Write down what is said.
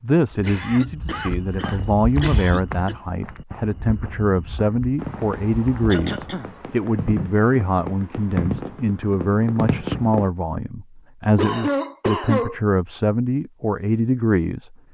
This it is easy to see that if a volume of air at that height had a temperature of 70 or 80 degrees, it would be very hot when condensed into a very much smaller volume, as it would at a temperature of 70 or 80 degrees.